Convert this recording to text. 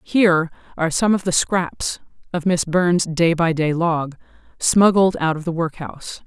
Here are some of the scraps of Miss Burns' day-by-day log, smuggled out of the workhouse.